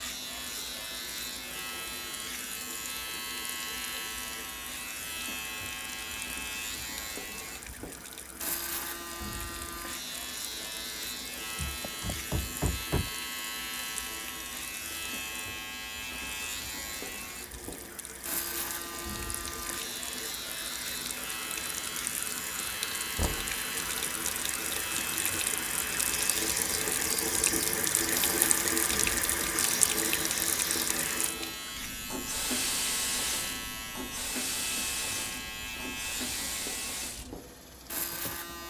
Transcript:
(no speech)